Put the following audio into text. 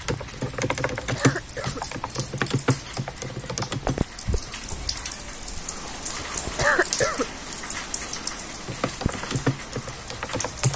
(no speech)